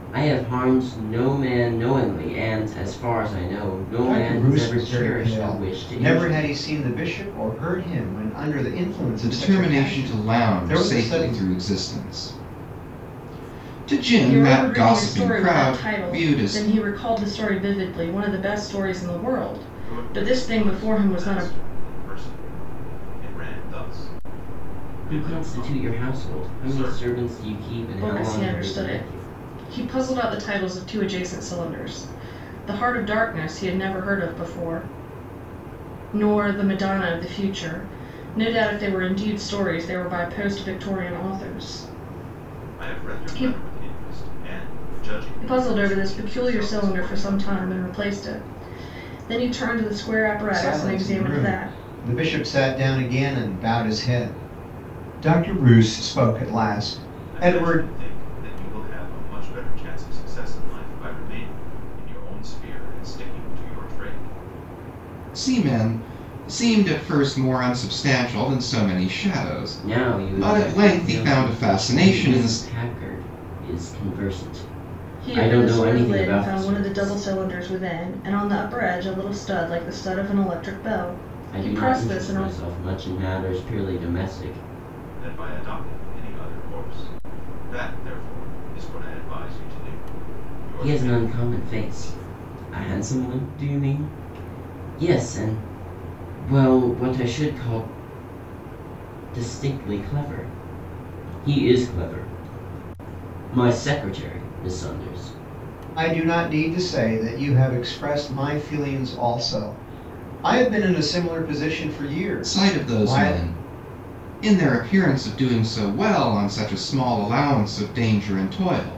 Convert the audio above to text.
I have harmed no man knowingly, and, as far as I know, no man has ever cherished a wish to Never had he seen the bishop or heard him when under the influence of determination to lounge safely through existence. To Jim, that gossiping crowd viewed as... Then he recalled the story vividly, one of the best stories in the world. But this thing before him was not a... It ran thus. Who constitute your household? How many servants do you keep, and how long he understood it. He puzzled out the titles of 2 adjacent cylinders. The Heart of Darkness he had never heard of before, nor the Madonna of the Future. No doubt if they were indeed stories, they were by post-Victorian authors. I have read your letter with interest, and, judging... He puzzled over this peculiar cylinder for some time and replaced it. Then he turned to the square apparatus and examined that. The bishop sat down again and bowed his head. Dr. Roos spoke at last. Edward... Seaman seemed at first more unsubstantial than so many shadows. Now but at length he found a fascination in this. Packard is conversant. I don't know anything about this. Found one of the double cylinders within, and on the upper edge a little stud like the stud of an electric bell. I do not interest myself much in matters purely domestic. Than by adopting any other course. That, therefore, is what I advise you to do. He has an uncommon face. A handsome one, do you mean? Yes, and, well, what I should call distinctly clever. He is clever. My secretary, Miss Saunders. I do not need to say that you have expressed my feelings also. I have been in a similar position for years. Sight of those men, in their appearance of doing so well on such a small allowance of danger and toil,